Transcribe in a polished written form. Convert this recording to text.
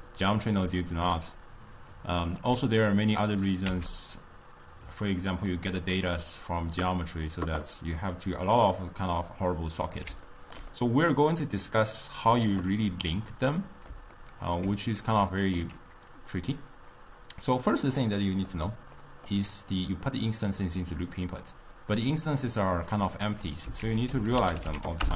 geometry nodes you do not. Also, there are many other reasons. For example, you get the data from geometry, so that you have to a lot of kind of horrible sockets. So we're going to discuss how you really link them, which is kind of very tricky. So first thing that you need to know is you put the instances into loop input, but the instances are kind of empty, so you need to realize them all the time.